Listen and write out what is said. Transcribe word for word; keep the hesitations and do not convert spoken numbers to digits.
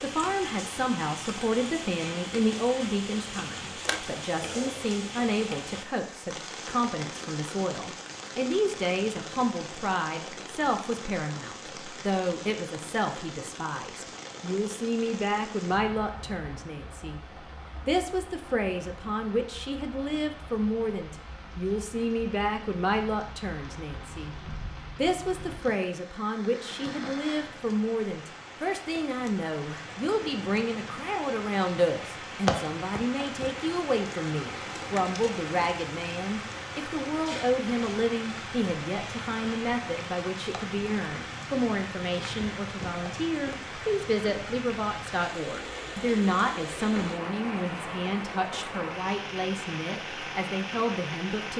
The farm had somehow supported the family in the old deacon's time, but Justin seemed unable to coax such competence from the soil. In these days of humbled pride, self was paramount, though it was a self he despised. "You'll see me back when my luck turns, Nancy." This was the phrase upon which she had lived for more than t- You'll see me back when my luck turns, Nancy. This was the phrase upon which she had lived for more than t- First thing I know, you'll be bringing a crowd around us, and somebody may take you away from me, grumbled the ragged man. If the world owed him a living, he had yet to find the method by which it could be earned. For more information or to volunteer, please visit LibriVox dot org. There not a summer morning when his hand touched her white lace knit as they held the hymn book together.